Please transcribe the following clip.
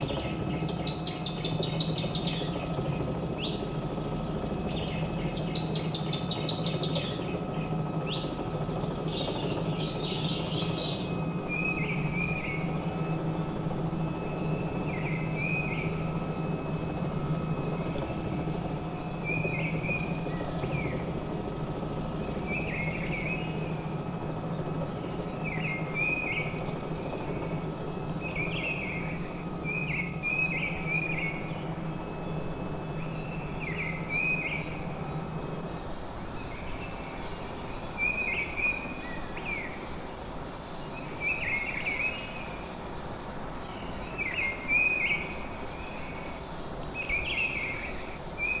(no speech)